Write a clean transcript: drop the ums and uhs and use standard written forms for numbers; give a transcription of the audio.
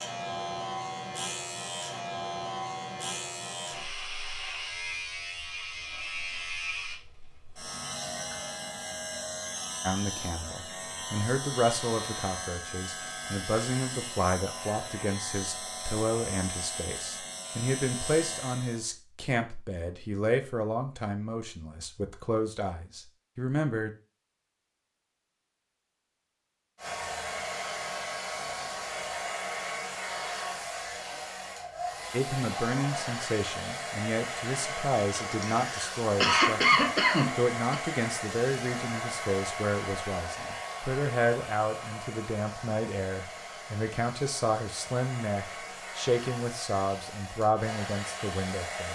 Found the candle, and heard the rustle of the cockroaches and the buzzing of the fly that flopped against his pillow and his face. When he had been placed on his camp bed, he lay for a long time motionless, with closed eyes. He remembered gave him a burning sensation, and yet, to his surprise, it did not destroy the structure, though it knocked against the very region of his face where it was rising. Put her head out into the damp night air, and the Countess saw her slim neck shaking with sobs and throbbing against the window frame.